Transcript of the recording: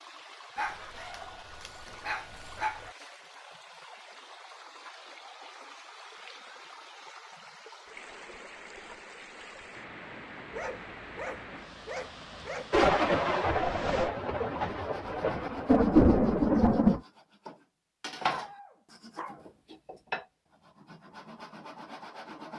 (no speech)